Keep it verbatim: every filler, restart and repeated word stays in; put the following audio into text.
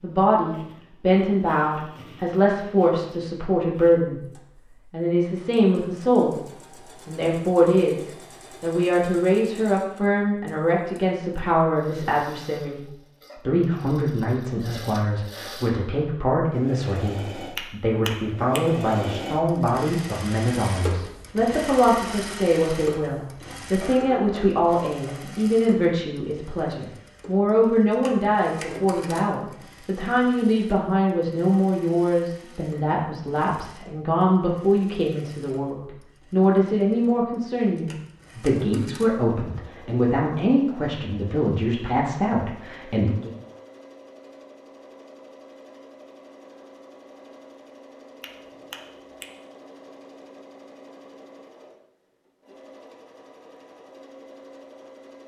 The body, bent and bowed, has less force to support a burden, and it is the same with the soul, and therefore it is that we are to raise her up firm and erect against the power of this adversary. Three hundred knights and esquires were to take part in the sortie. They were to be followed by a strong body of men-at-arms. Let the philosophers say what they will. The thing at which we all aim, even in virtue, is pleasure. Moreover, no one dies before his hour. The time you leave behind was no more yours than that was lapsed and gone before you came into the world. Nor does it any more concern you. The gates were opened, and without any question the villagers passed out, and